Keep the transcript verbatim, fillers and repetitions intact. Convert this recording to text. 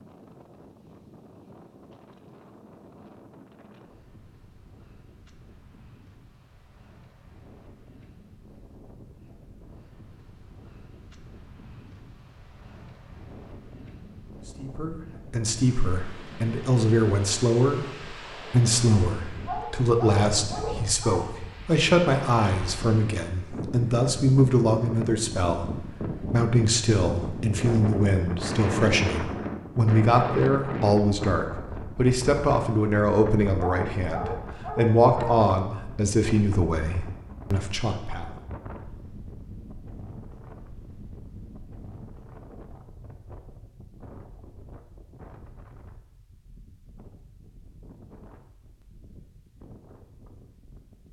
Steeper and steeper, and Elzevir went slower and slower, till at last he spoke. I shut my eyes firm again, and thus we moved along another spell, mounting still and feeling the wind still freshening. When we got there, all was dark, but he stepped off into a narrow opening on the right hand, and walked on as if he knew the way. Enough chalk path.